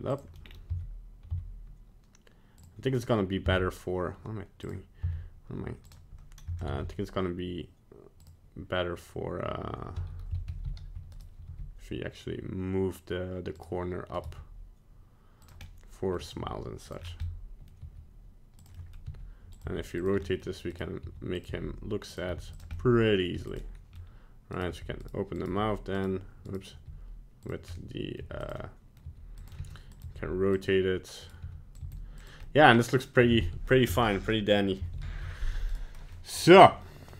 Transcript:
Up. I think it's gonna be better for. What am I doing? I think it's gonna be better for if we actually move the corner up for smiles and such. And if we rotate this, we can make him look sad pretty easily. Right, so we can open the mouth then. Oops, with the can rotate it. Yeah, and this looks pretty fine, pretty dandy. So